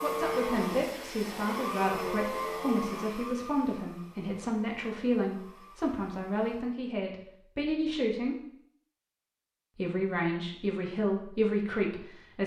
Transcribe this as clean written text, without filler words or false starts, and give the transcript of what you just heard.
What's up with him, Dick? Says Father rather quick, almost as if he was fond of him and had some natural feeling. Sometimes I really think he had. Been any shooting? Every range, every hill, every creek,